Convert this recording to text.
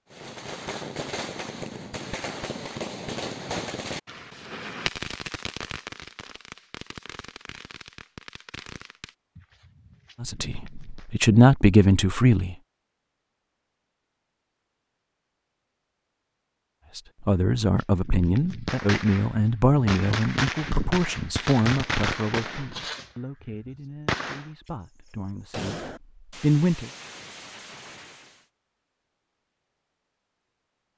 It should not be given too freely. Others are of opinion that oatmeal and barley meal in equal proportions form a preferable food, located in a shady spot during the summer. In winter,